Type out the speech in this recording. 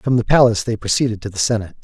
From the palace they proceeded to the Senate.